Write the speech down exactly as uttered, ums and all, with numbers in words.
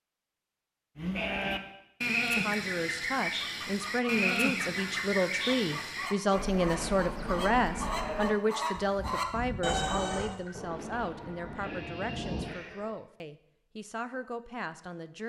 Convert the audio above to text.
Conjurer's touch in spreading the roots of each little tree, resulting in a sort of caress under which the delicate fibers all laid themselves out in their proper directions for growth. He saw her go past on the journey.